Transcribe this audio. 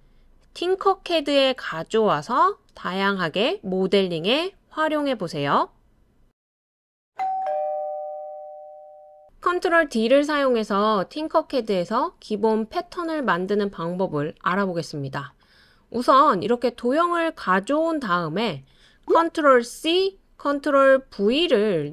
팅커캐드에 가져와서 다양하게 모델링에 활용해 보세요. 컨트롤 D를 사용해서 팅커캐드에서 기본 패턴을 만드는 방법을 알아보겠습니다. 우선 이렇게 도형을 가져온 다음에 컨트롤 C, 컨트롤 V를